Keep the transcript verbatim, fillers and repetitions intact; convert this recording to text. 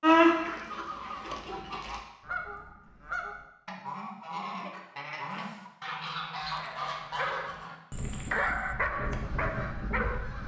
(no speech)